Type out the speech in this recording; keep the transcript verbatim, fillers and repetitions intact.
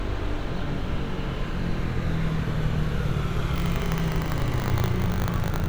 (no speech)